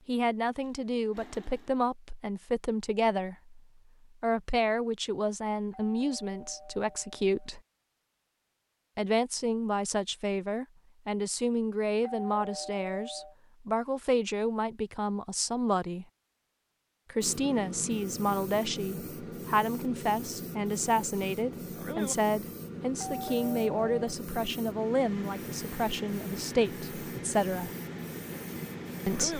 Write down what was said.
He had nothing to do but to pick them up and fit them together, a repair which it was an amusement to execute. Advancing by such favor, and assuming grave and modest airs, Barkilphedro might become a somebody. Christina seized Monaldeschi, had him confessed and assassinated, and said, "Hence the king may order the suppression of a limb like the suppression of a state," etc.